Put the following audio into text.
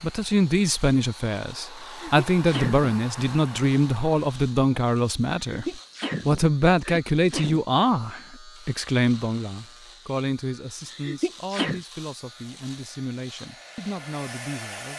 But touching these Spanish affairs, I think that the Baroness did not dream the whole of the Don Carlos matter. "What a bad calculator you are!" exclaimed Danglars, calling to his assistance all his philosophy and dissimulation. He did not know the details